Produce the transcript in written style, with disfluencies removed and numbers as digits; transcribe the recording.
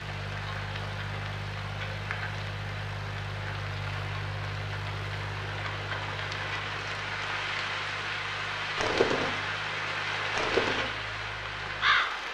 (no speech)